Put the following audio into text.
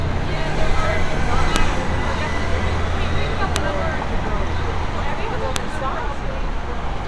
(no speech)